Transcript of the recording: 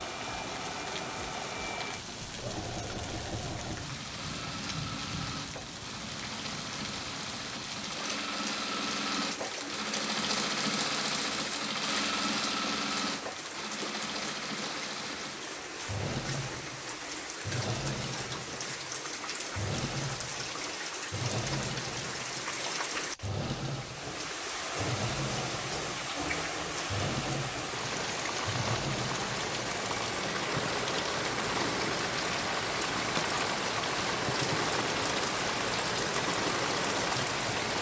(no speech)